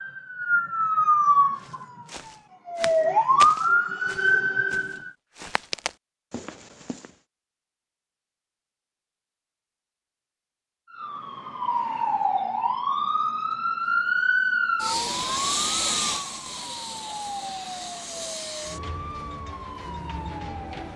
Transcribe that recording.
(no speech)